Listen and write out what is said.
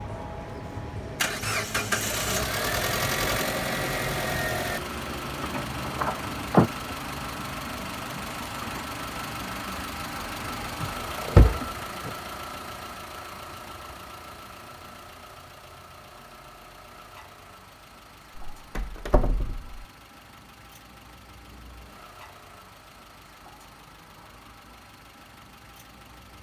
(no speech)